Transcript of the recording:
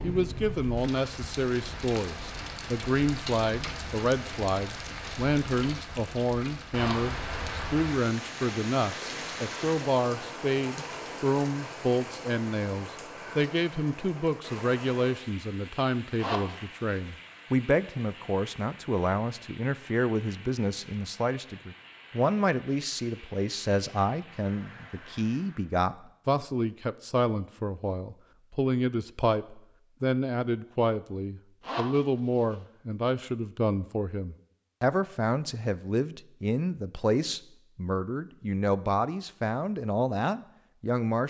He was given all necessary stores: the green flag, the red flag, lanterns, a horn, hammer, screw-wrench for the nuts, a crowbar, spade, broom, bolts, and nails. They gave him 2 books of regulations and the timetable of the train. We begged him, of course, not to allow us to interfere with his business in the slightest degree. One might at least see the place, says I. Can the key be got? Vasily kept silent for a while, pulling at his pipe, then added quietly, "A little more, and I should have done for him." Ever found to have lived in the place? Murdered? You know, bodies found and all that? Young Marshall